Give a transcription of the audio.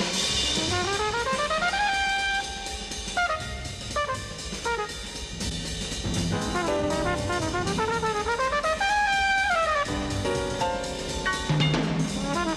(no speech)